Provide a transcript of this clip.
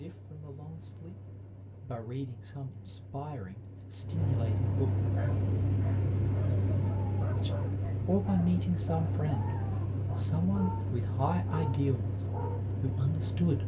from a long sleep by reading some inspiring, stimulating book, or by meeting some friend, someone with high ideals who understood